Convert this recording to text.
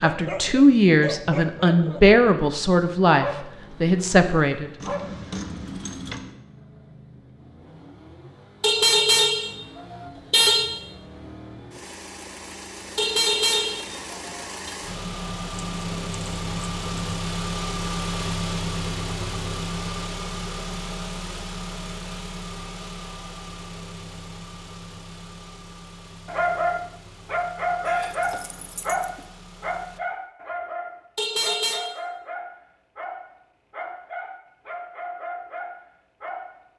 After 2 years of an unbearable sort of life, they had separated.